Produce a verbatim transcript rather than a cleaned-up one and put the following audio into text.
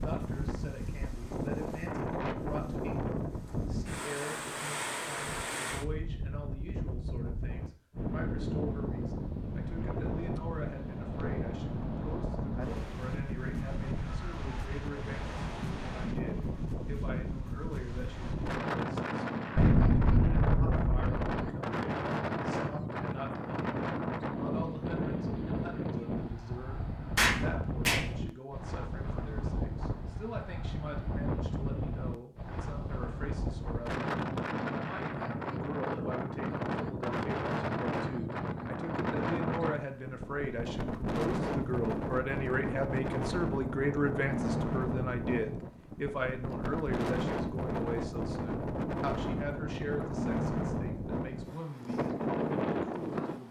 doctors said it can't be, that if Nancy were brought to England, sea air, the voyage, and all the usual sort of things might restore her reason. I took it that Leonora had been afraid I should propose to the court, or at any rate have a considerably greater advantage than I did, if I had known earlier that she was going to this season. And hot fire would become soft and not hot. Not all the hundreds and hundreds of them deserve that portion should go on suffering for their sakes. Still, I think she might manage to let me know, in some periphrasis or other, that I might have a girl if I would take on Philadelphia to go too. I took it that Leonora had been afraid I should propose to the girl, or at any rate have made considerably greater advances to her than I did, if I had known earlier that she was going away so soon. How she had her share of the sex instinct that makes women weak and cruel to